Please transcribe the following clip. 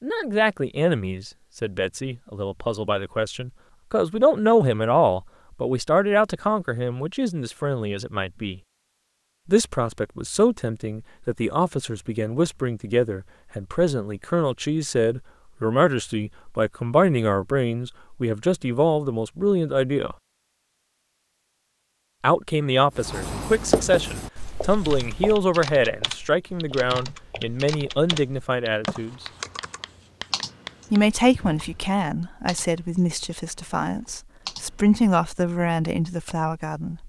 Not exactly enemies, said Betsy, a little puzzled by the question, because we don't know him at all, but we started out to conquer him, which isn't as friendly as it might be. This prospect was so tempting that the officers began whispering together, and presently Colonel Cheese said, Your Majesty, by combining our brains, we have just evolved the most brilliant idea. Out came the officers in quick succession, tumbling heels over head and striking the ground in many undignified attitudes. You may take one if you can, I said with mischievous defiance, sprinting off the veranda into the flower garden.